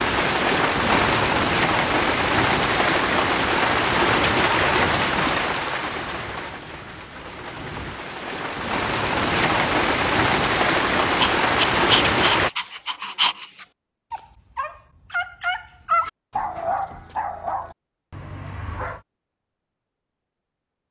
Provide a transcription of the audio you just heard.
(no speech)